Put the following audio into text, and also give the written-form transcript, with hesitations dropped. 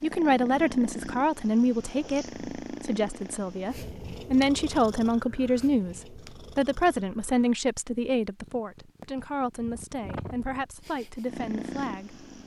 You can write a letter to Mrs. Carleton and we will take it, suggested Sylvia, and then she told him Uncle Peter's news, that the President was sending ships to the aid of the fort, and Carleton must stay and perhaps fight to defend the flag.